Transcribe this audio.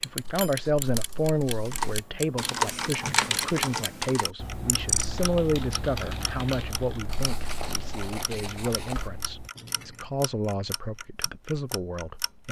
If we found ourselves in a foreign world where tables look like cushions and cushions like tables, we should similarly discover how much of what we think we see is really inference. Is causal laws appropriate to the physical world?